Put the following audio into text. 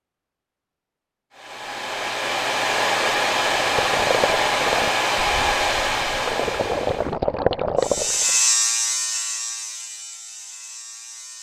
(no speech)